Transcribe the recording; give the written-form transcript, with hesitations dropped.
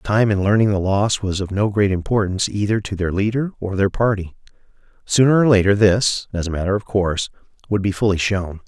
Time in learning the loss was of no great importance either to their leader or their party. Sooner or later this, as a matter of course, would be fully shown.